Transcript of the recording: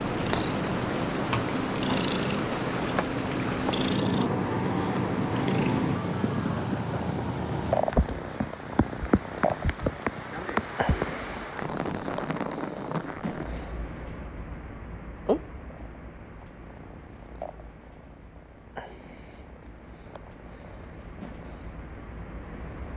(no speech)